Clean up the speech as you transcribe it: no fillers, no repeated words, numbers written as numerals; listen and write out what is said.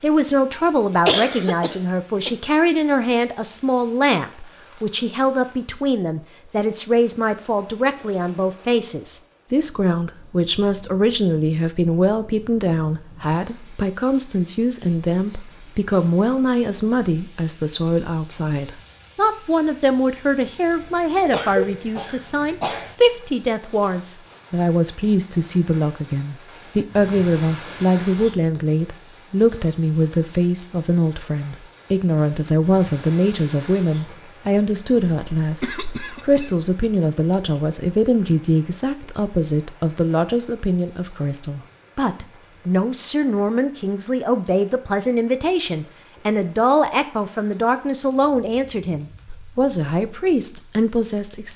There was no trouble about recognizing her, for she carried in her hand a small lamp, which she held up between them, that its rays might fall directly on both faces. This ground, which must originally have been well beaten down, had, by constant use and damp, become well nigh as muddy as the soil outside. Not one of them would hurt a hair of my head if I refused to sign 50 death warrants. But I was pleased to see the loch again. The ugly river, like the woodland glade, looked at me with the face of an old friend. Ignorant as I was of the natures of women, I understood her at last. Cristel's opinion of the lodger was evidently the exact opposite of the lodger's opinion of Cristel. But no Sir Norman Kingsley obeyed the pleasant invitation, and a dull echo from the darkness alone answered him. Was a high priest, and possessed